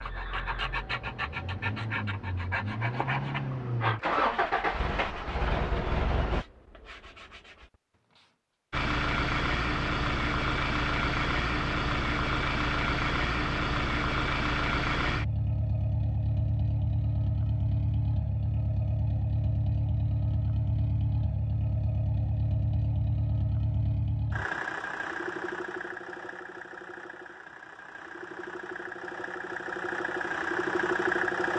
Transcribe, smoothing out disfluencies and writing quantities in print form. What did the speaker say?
(no speech)